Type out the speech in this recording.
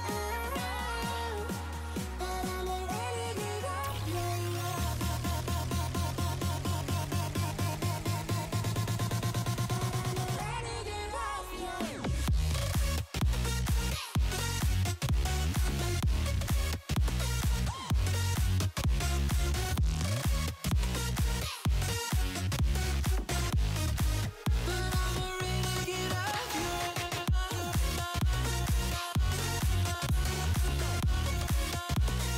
(no speech)